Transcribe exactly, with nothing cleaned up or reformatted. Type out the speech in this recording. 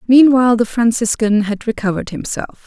Meanwhile, the Franciscan had recovered himself.